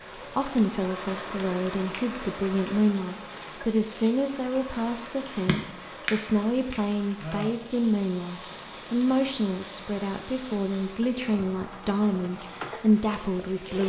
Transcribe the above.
often fell across the road and hid the brilliant moonlight, but as soon as they were past the fence, the snowy plain bathed in moonlight, and motionless spread out before them, glittering like diamonds and dappled with blue.